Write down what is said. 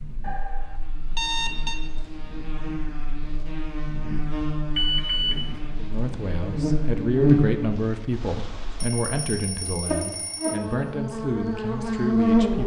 North Wales had reared a great number of people, and were entered into the land, and burnt and slew the king's true liege people.